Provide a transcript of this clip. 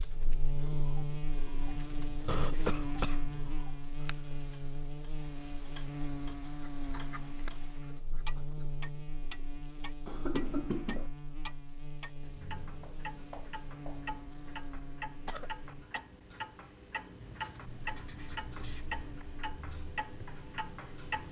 (no speech)